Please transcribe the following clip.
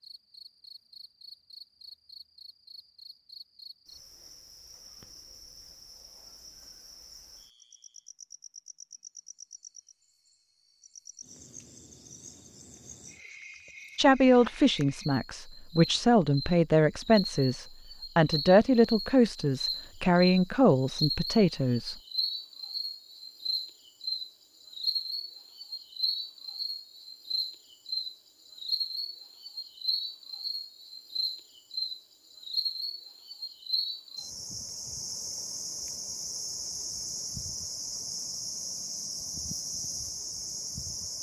Shabby old fishing smacks, which seldom paid their expenses, and to dirty little coasters carrying coals and potatoes.